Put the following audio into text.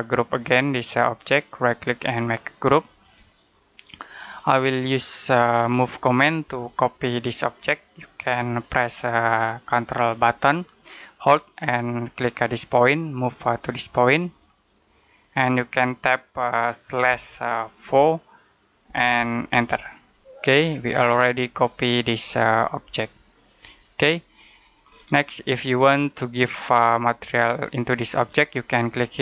group again, this object, right click and make a group. I will use move command to copy this object. You can press Ctrl button, hold and click at this point, move to this point, and you can tap /4 and enter. Okay, we already copy this object. Okay, next, if you want to give material into this object, you can click here.